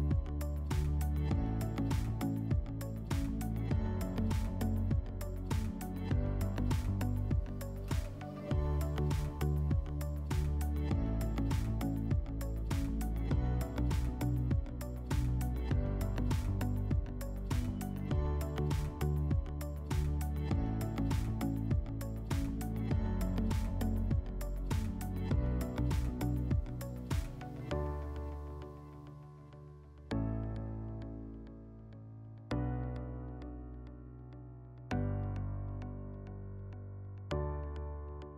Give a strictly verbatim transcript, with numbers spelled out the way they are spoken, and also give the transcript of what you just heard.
(no speech)